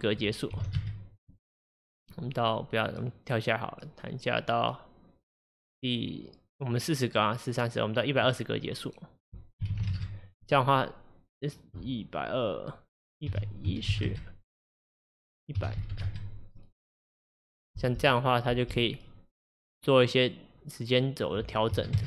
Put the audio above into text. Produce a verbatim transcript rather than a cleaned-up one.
格结束。我们到不要，我们跳下好了，弹一下到第我们四十格啊，四三十，我们到一百二十格结束。这样的话，一百二、一百一十、一百，像这样的话，它就可以做一些时间轴的调整。